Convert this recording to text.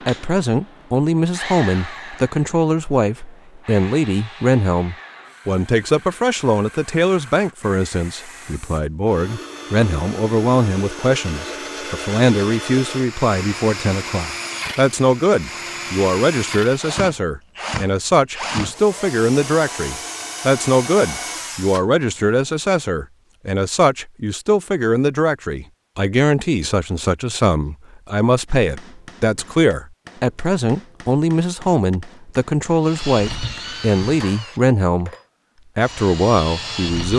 At present, only Mrs. Homan, the controller's wife, and Lady Rehnhelm. One takes up a fresh loan at the Taylor's Bank, for instance, replied Borg. Rehnhelm overwhelmed him with questions, but Falander refused to reply before 10 o'clock. That's no good. You are registered as assessor, and as such, you still figure in the directory. That's no good. You are registered as assessor, and as such, you still figure in the directory. I guarantee such and such a sum. I must pay it. That's clear. At present, only Mrs. Homan, the controller's wife, and Lady Rehnhelm. After a while, he resumed.